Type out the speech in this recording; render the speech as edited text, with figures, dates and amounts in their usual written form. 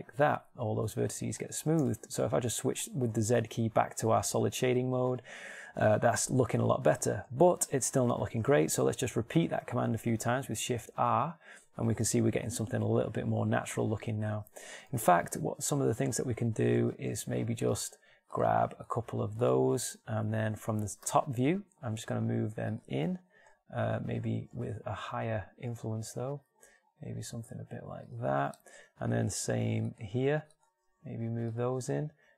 that, all those vertices get smoothed. So if I just switch with the Z key back to our solid shading mode, that's looking a lot better, but it's still not looking great. So let's just repeat that command a few times with Shift R, and we can see we're getting something a little bit more natural looking now. In fact, some of the things that we can do is maybe just grab a couple of those, and then from the top view, I'm just going to move them in, maybe with a higher influence though, maybe something a bit like that, and then same here, maybe move those in.